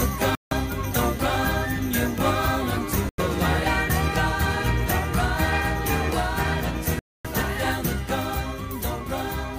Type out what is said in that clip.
(no speech)